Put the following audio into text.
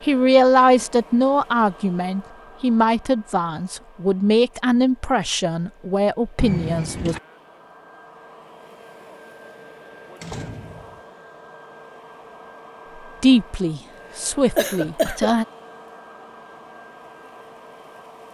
He realized that no argument he might advance would make an impression where opinions were. Deeply, swiftly,